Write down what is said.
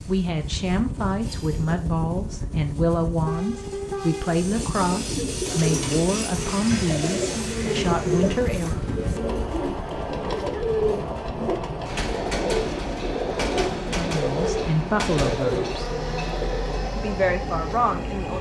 We had sham fights with mud balls and willow wands. We played lacrosse, made war upon bees, shot winter arrows. And buffalo birds. Be very far wrong.